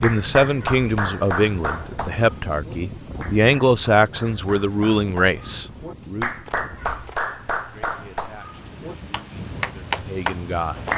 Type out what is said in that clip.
In the 7 kingdoms of England, the Heptarchy, the Anglo-Saxons were the ruling race, greatly attached to the pagan gods.